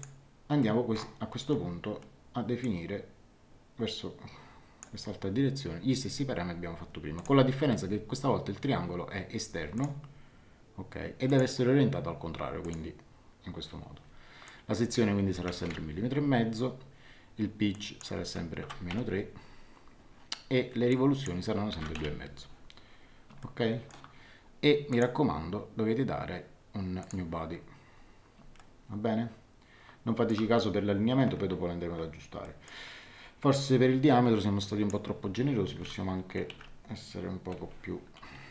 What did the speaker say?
andiamo a questo punto a definire verso quest'altra direzione gli stessi parametri che abbiamo fatto prima, con la differenza che questa volta il triangolo è esterno, ok, e deve essere orientato al contrario, quindi in questo modo. La sezione quindi sarà sempre 1,5 mm, il pitch sarà sempre -3 e le rivoluzioni saranno sempre 2,5, ok? E mi raccomando, dovete dare un new body, va bene? Non fateci caso per l'allineamento, poi dopo lo andremo ad aggiustare. Forse per il diametro siamo stati un po' troppo generosi, possiamo anche essere un poco più